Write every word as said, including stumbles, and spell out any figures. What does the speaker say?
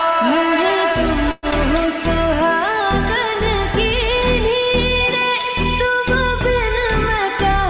(no speech)